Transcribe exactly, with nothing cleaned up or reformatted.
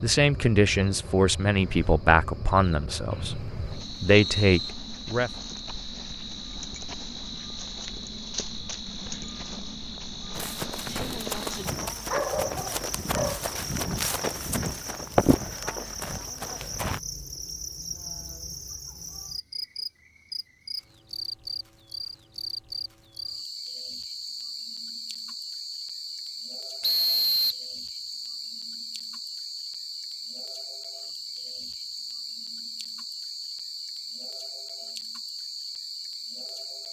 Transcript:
The same conditions force many people back upon themselves. They take refuge.